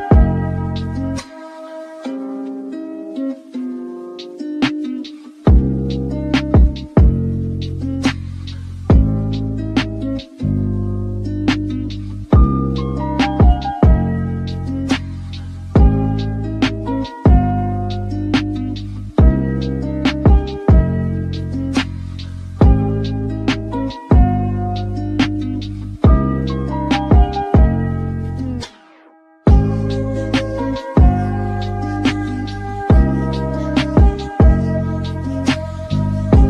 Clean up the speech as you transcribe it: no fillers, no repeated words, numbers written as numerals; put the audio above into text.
(no speech)